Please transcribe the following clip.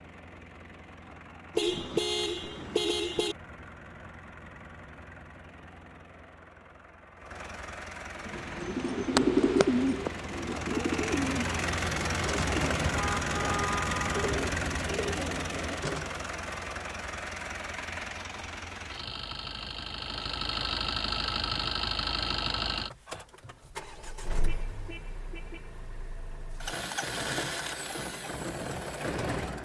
(no speech)